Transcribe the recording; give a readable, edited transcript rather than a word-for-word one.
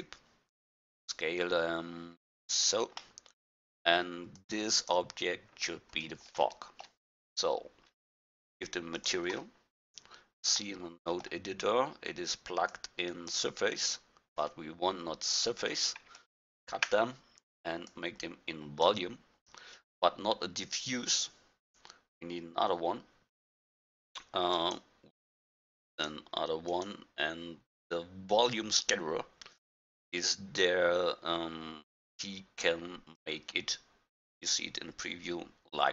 scale them so, and this object should be the fog. So give the material, see in the node editor it is plugged in surface, but we want not surface. Cut them and make them in volume, but not a diffuse. We need another one, and the volume scatterer is there. He can make it, you see it in the preview, like